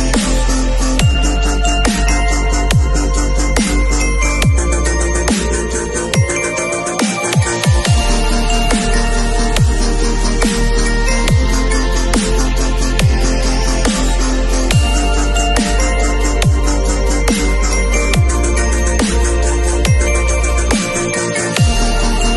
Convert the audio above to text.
(no speech)